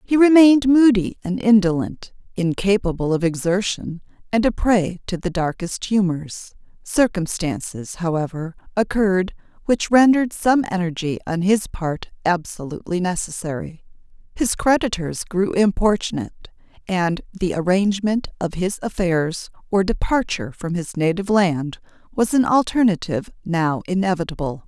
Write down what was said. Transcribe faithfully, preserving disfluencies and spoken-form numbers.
He remained moody and indolent, incapable of exertion, and a prey to the darkest humors. Circumstances, however, occurred which rendered some energy on his part absolutely necessary. His creditors grew importunate, and the arrangement of his affairs or departure from his native land was an alternative now inevitable.